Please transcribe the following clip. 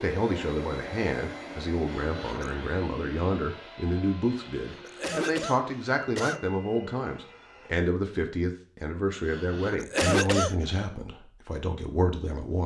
They held each other by the hand, as the old grandfather and grandmother yonder in the new booths did, and they talked exactly like them of old times, and of the 50th anniversary of their wedding. You know, anything has happened if I don't get word to them at once.